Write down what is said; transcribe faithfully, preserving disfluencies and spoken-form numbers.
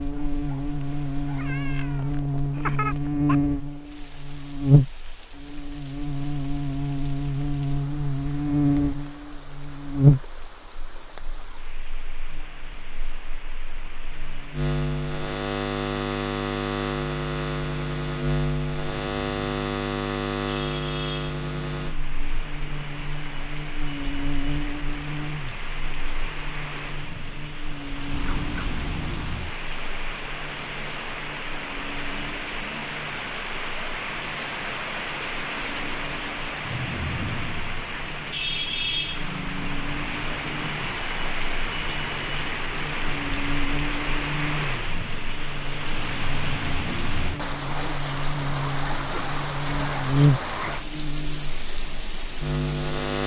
Mm.